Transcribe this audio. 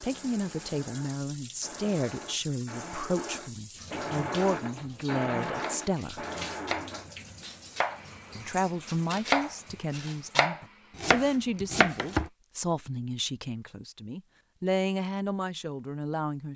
Taking another table, Marilyn had stared at Shirley reproachfully, while Gordon had glared at Stella. It travelled from Michael's to Kennedy's and back. Then she dissembled, softening as she came close to me, laying a hand on my shoulder and allowing her